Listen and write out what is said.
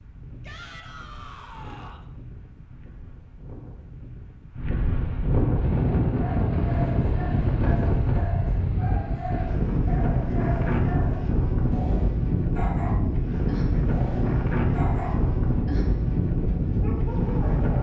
(no speech)